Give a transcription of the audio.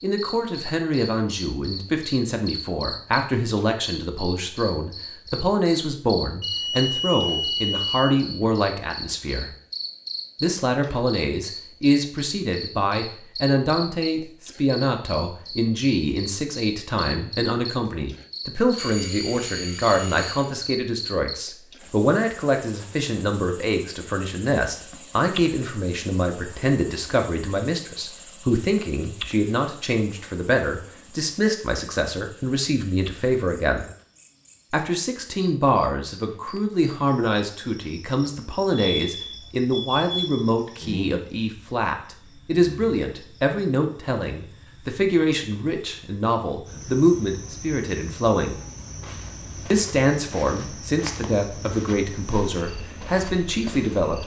In the court of Henry of Anjou in 1574, after his election to the Polish throne, the Polonaise was born and throve in the hardy, warlike atmosphere. This latter Polonaise is preceded by an Andante spianato in G in 6/8 time and unaccompanied. The pilferings of the orchard and garden I confiscated as droits, but when I had collected a sufficient number of eggs to furnish a nest, I gave information of my pretended discovery to my mistress, who, thinking she had not changed for the better, dismissed my successor and received me into favor again. After 16 bars of a crudely harmonized tutti comes the Polonaise in the widely remote key of E flat. It is brilliant, every note telling, the figuration rich and novel, the movement spirited and flowing. This dance form, since the death of the great composer, has been chiefly developed